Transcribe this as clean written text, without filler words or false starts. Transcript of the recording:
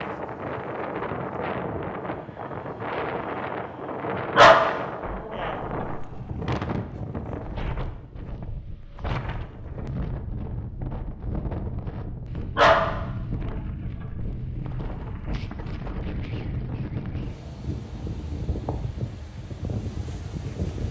Right. Right.